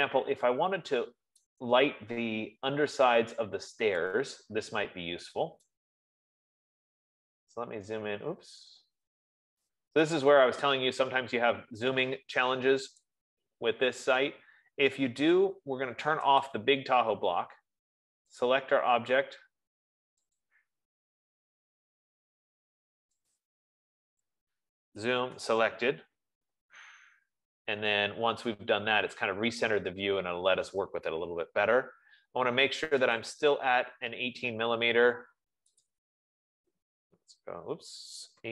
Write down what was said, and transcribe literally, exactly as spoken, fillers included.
example, if I wanted to light the undersides of the stairs, this might be useful. So let me zoom in. Oops. So this is where I was telling you sometimes you have zooming challenges with this site. If you do, we're going to turn off the Big Tahoe block, select our object, zoom selected. And then once we've done that, it's kind of recentered the view and it'll let us work with it a little bit better. I want to make sure that I'm still at an eighteen millimeter. Let's go, oops.